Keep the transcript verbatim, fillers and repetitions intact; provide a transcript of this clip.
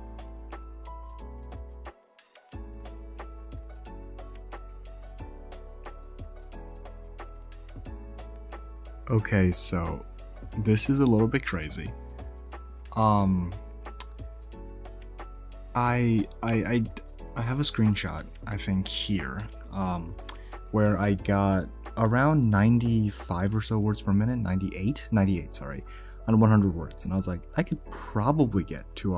Okay, so this is a little bit crazy. Um, I, I, I, I have a screenshot, I think, here, um, where I got around ninety-five or so words per minute, ninety-eight, ninety-eight, sorry, on one hundred words, and I was like, I could probably get to